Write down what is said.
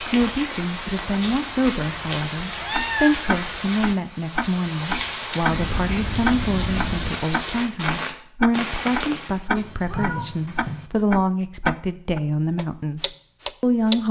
No Deacon could have been more sober, however, than Chris when they met next morning, while the party of summer boarders at the old townhouse were in a pleasant bustle of preparation for the long expected day on the mountain. Young